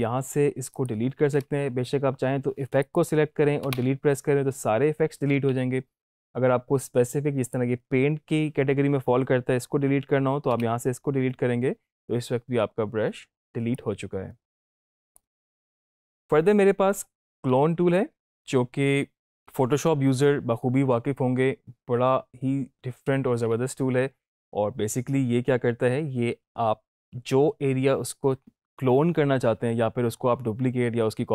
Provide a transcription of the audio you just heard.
यहाँ से इसको डिलीट कर सकते हैं। बेशक आप चाहें तो इफ़ेक्ट को सिलेक्ट करें और डिलीट प्रेस करें तो सारे इफ़ेक्ट्स डिलीट हो जाएंगे। अगर आपको स्पेसिफिक जिस तरह की पेंट की कैटेगरी में फॉल करता है इसको डिलीट करना हो तो आप यहाँ से इसको डिलीट करेंगे तो इस वक्त भी आपका ब्रश डिलीट हो चुका है। फर्दर मेरे पास क्लोन टूल है जो कि फ़ोटोशॉप यूज़र बखूबी वाकिफ़ होंगे। बड़ा ही डिफरेंट और ज़बरदस्त टूल है और बेसिकली ये क्या करता है, ये आप जो एरिया उसको क्लोन करना चाहते हैं या फिर उसको आप डुप्लीकेट या उसकी